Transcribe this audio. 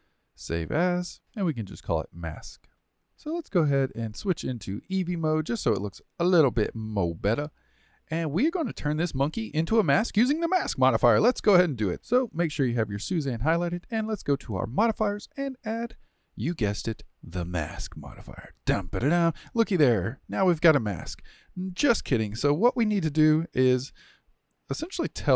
Save as, and we can just call it mask. So let's go ahead and switch into Eevee mode just so it looks a little bit more better. And we're going to turn this monkey into a mask using the mask modifier. Let's go ahead and do it. So make sure you have your Suzanne highlighted, and let's go to our modifiers and add, you guessed it, the mask modifier. Dum-ba-da-dum. Looky there. Now we've got a mask. Just kidding. So what we need to do is essentially tell